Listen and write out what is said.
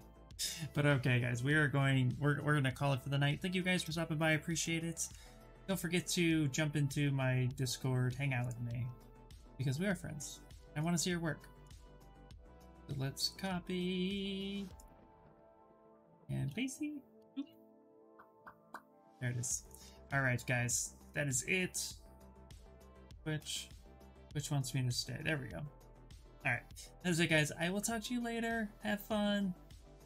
But okay, guys, we're gonna call it for the night. Thank you guys for stopping by. I appreciate it. Don't forget to jump into my Discord, hang out with me, because we are friends. I want to see your work. So let's copy and paste. There it is. All right, guys, that is it. Which wants me to stay? There we go. All right, that is it, guys. I will talk to you later. Have fun.